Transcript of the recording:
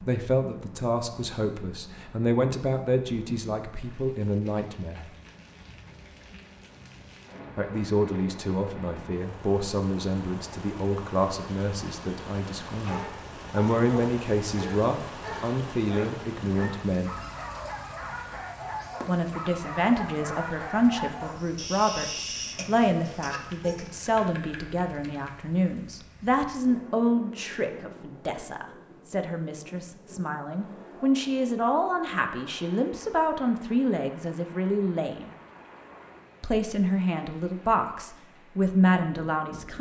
They felt that the task was hopeless, and they went about their duties like people in a nightmare. These orderlies too often, I fear, bore some resemblance to the old class of nurses that I describe, and were in many cases rough, unfeeling, ignorant men. One of the disadvantages of her friendship with Ruth Roberts lay in the fact that they could seldom be together in the afternoons. "That is an old trick of Fidessa," said her mistress, smiling. "When she is at all unhappy she limps about on 3 legs as if really lame." Placed in her hand a little box, with Madame du Launy's